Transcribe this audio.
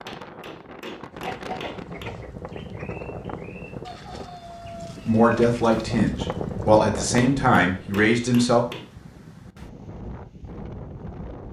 more death-like tinge, while at the same time he raised himself